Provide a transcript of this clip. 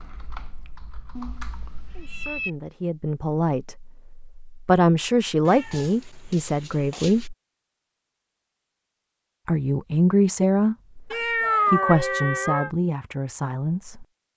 I'm certain that he had been polite. "But I'm sure she liked me," he said gravely. "Are you angry, Sarah?" he questioned sadly after a silence.